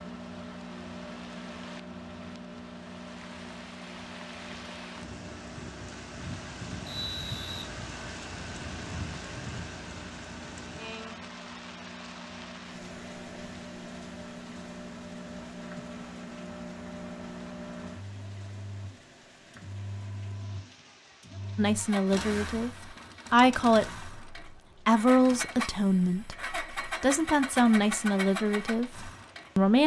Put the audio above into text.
Nice and alliterative. I call it Averil's Atonement. Doesn't that sound nice and alliterative? Romance.